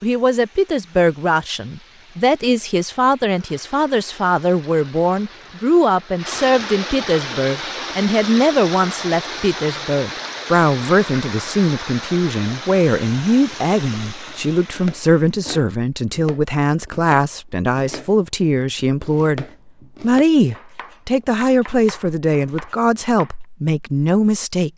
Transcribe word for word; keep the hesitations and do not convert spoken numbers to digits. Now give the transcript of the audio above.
He was a Petersburg Russian. That is, his father and his father's father were born, grew up and served in Petersburg, and had never once left Petersburg. Frau Wirth into the scene of confusion, where, in mute agony, she looked from servant to servant, until, with hands clasped and eyes full of tears, she implored, "Marie, take the higher place for the day, and with God's help, make no mistake."